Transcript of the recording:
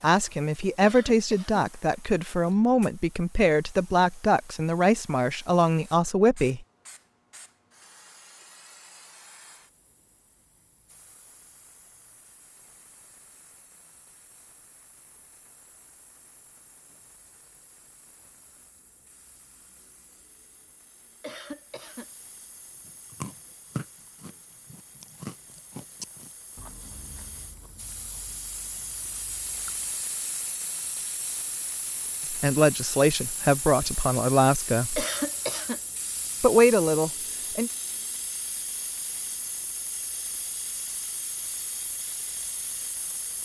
Ask him if he ever tasted duck that could for a moment be compared to the black ducks in the rice marsh along the Ossawippi. And legislation have brought upon Alaska. But wait a little, and